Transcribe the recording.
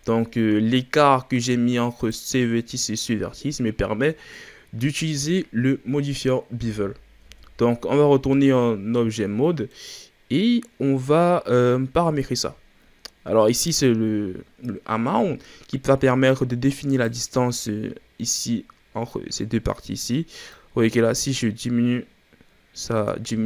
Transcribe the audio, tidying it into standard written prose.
Donc l'écart que j'ai mis entre ces vertices et ce vertice me permet d'utiliser le modifier bevel. Donc on va retourner en objet mode et on va paramétrer ça. Alors ici c'est le amount qui va permettre de définir la distance ici entre ces deux parties ici. Vous voyez que là si je diminue, ça diminue